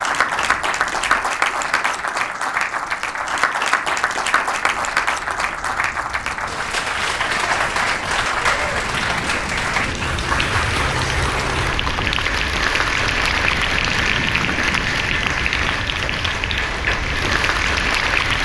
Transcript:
(no speech)